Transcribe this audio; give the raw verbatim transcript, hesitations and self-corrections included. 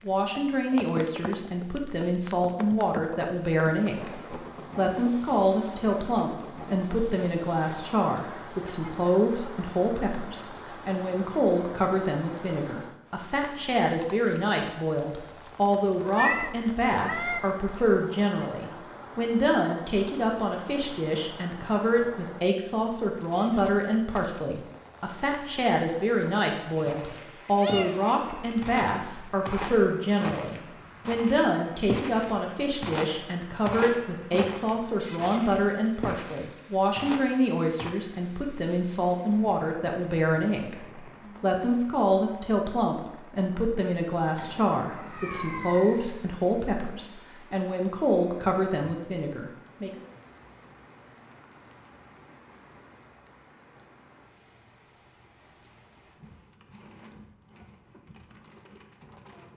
Wash and drain the oysters and put them in salt and water that will bear an egg. Let them scald till plump and put them in a glass jar with some cloves and whole peppers, and when cold, cover them with vinegar. A fat shad is very nice boiled, although rock and bass are preferred generally. When done, take it up on a fish dish and cover it with egg sauce or drawn butter and parsley. A fat shad is very nice boiled, although rock and bass are preferred generally. When done, take it up on a fish dish and cover it with egg sauce or drawn butter and parsley. Wash and drain the oysters and put them in salt and water that will bear an egg. Let them scald till plump and put them in a glass jar with some cloves and whole peppers, and when cold, cover them with vinegar. Make